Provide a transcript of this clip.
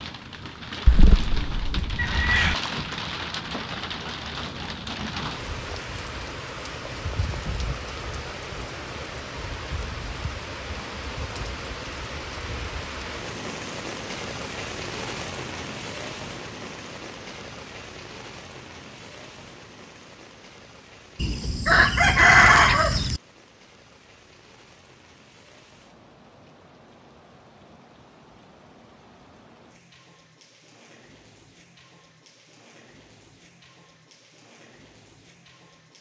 (no speech)